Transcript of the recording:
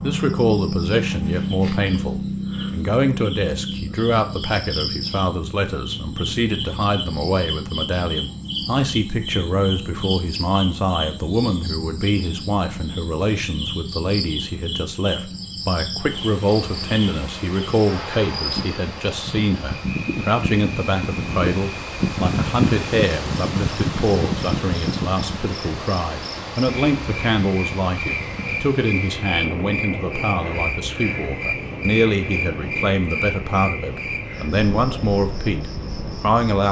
This recalled the possession yet more painful, and going to a desk he drew out the packet of his father's letters and proceeded to hide them away with the medallion. An icy picture rose before his mind's eye of the woman who would be his wife and her relations with the ladies he had just left. By a quick revolt of tenderness he recalled Kate as he had just seen her, crouching at the back of the cradle, like a hunted hare with uplifted paws uttering its last pitiful cry. When at length the candle was lighted, he took it in his hand and went into the parlour like a sleepwalker. Nearly he had reclaimed the better part of it, and then once more of Pete, crying aloud